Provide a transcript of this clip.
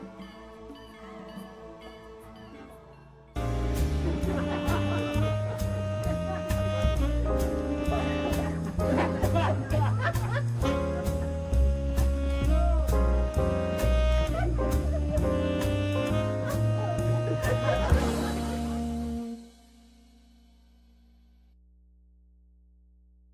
(no speech)